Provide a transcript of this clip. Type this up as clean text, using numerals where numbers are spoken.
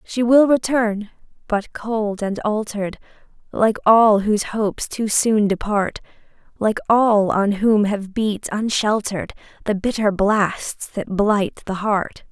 She will return, but cold and altered, like all whose hopes too soon depart, like all on whom have beat unsheltered the bitter blasts that blight the heart.